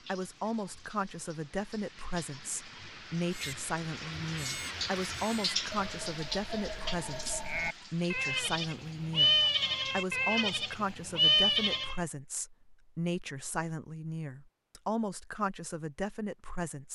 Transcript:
I was almost conscious of a definite presence. Nature silently near. I was almost conscious of a definite presence. Nature silently near. I was almost conscious of a definite presence. Nature silently near. Almost conscious of a definite presence.